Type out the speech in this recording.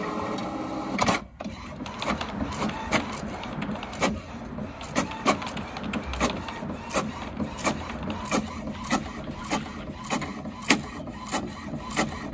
(no speech)